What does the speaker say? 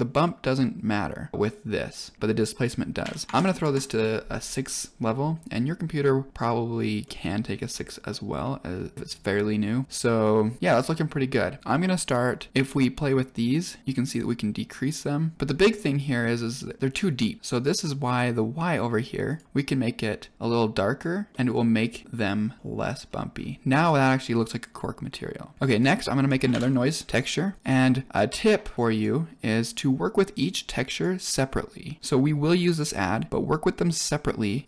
The bump doesn't matter with this, but the displacement does. I'm going to throw this to a 6 level, and your computer probably can take a 6 as well, as it's fairly new. So yeah, that's looking pretty good. I'm going to start, if we play with these, you can see that we can decrease them. But the big thing here is that they're too deep. So this is why the Y over here, we can make it a little darker, and it will make them less bumpy. Now that actually looks like a cork material. Okay, next I'm going to make another noise texture, and a tip for you is to work with each texture separately. So we will use this add, but work with them separately